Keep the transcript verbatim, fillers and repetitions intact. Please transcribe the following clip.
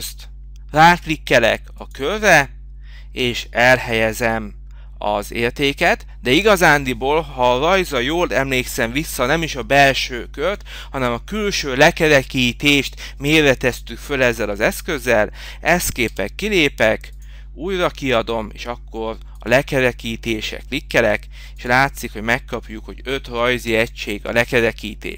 ráklikkelek a körre, és elhelyezem az értéket, de igazándiból, ha a rajzra jól emlékszem vissza, nem is a belső kört, hanem a külső lekerekítést méreteztük föl ezzel az eszközzel, eszképek kilépek, újra kiadom, és akkor a lekerekítésre klikkelek, és látszik, hogy megkapjuk, hogy öt rajzi egység a lekerekítés.